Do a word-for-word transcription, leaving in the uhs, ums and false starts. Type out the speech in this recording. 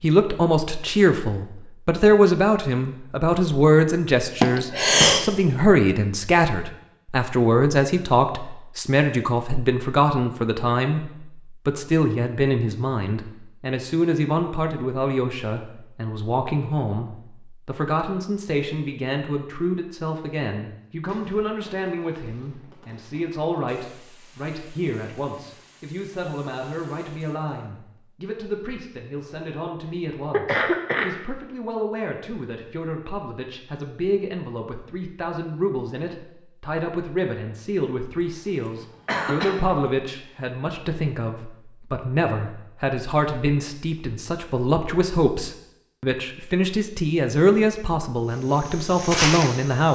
He looked almost cheerful, but there was about him, about his words and gestures, something hurried and scattered. Afterwards, as he talked, Smerdyakov had been forgotten for the time, but still he had been in his mind, and as soon as Ivan parted with Alyosha and was walking home, the forgotten sensation began to obtrude itself again. You come to an understanding with him, and see it's all right, right here at once. If you settle the matter, write me a line. Give it to the priest and he'll send it on to me at once. He's perfectly well aware, too, that Fyodor Pavlovitch has a big envelope with three thousand roubles in it, tied up with ribbon and sealed with three seals. Fyodor Pavlovitch had much to think of, but never had his heart been steeped in such voluptuous hopes. Fyodor Pavlovitch finished his tea as early as possible and locked himself up alone in the house.